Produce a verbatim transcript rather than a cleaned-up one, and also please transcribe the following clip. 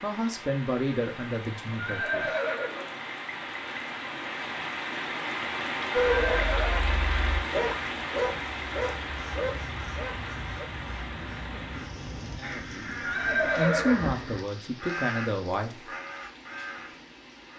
Her husband buried her under the juniper tree. And soon afterwards he took another wife.